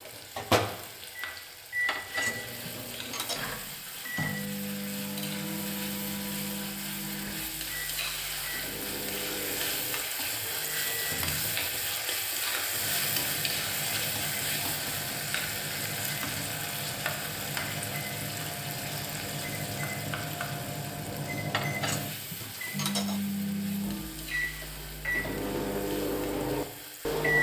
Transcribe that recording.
(no speech)